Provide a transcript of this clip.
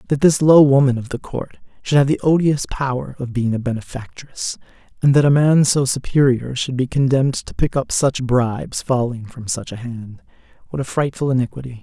that this low woman of the court should have the odious power of being a benefactress, and that a man so superior should be condemned to pick up such bribes falling from such a hand. What a frightful iniquity!